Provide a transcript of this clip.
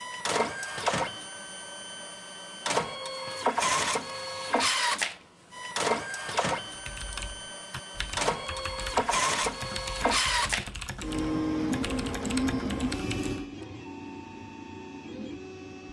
(no speech)